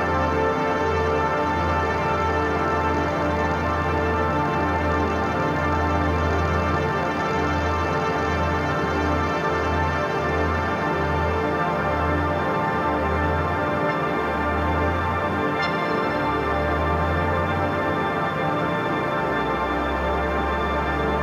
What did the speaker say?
(no speech)